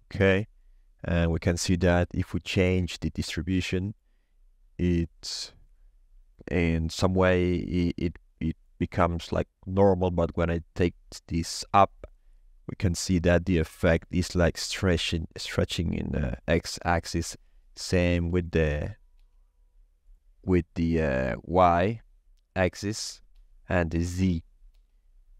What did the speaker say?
Okay, and we can see that if we change the distribution, it's in some way it becomes like normal, but when I take this up, we can see that the effect is like stretching in the x-axis. Same with the y-axis and the z.